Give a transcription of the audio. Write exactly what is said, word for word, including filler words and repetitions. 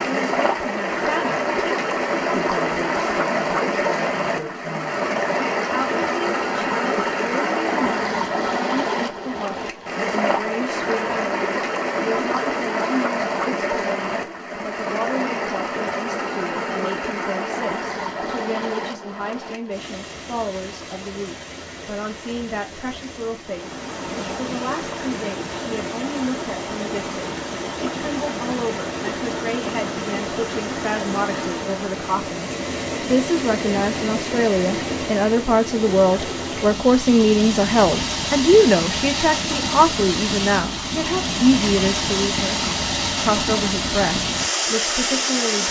Ambitious followers of the route, but on seeing that precious little face, which for the last three days she had only looked at from a distance, she trembled all over as her grey head began twitching spasmodically over the coffin. This is recognized in Australia and other parts of the world where coursing meetings are held. And do you know, she attacks me awfully even now, yet how easy it is to leave her. Crossed over his breast, looked particularly